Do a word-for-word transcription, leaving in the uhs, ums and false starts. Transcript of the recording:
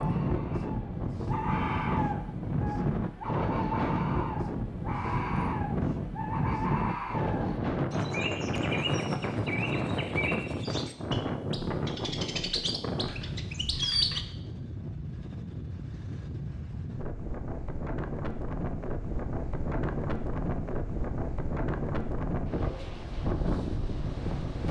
(no speech)